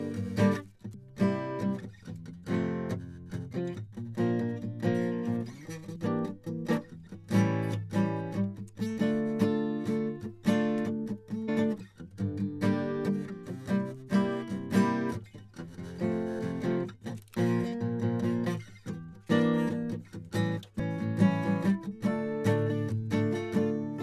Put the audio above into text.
(no speech)